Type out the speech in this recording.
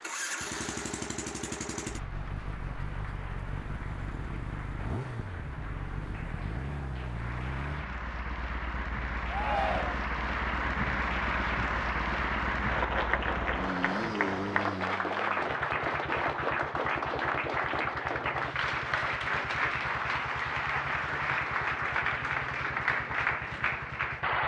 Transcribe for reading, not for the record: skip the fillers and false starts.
(no speech)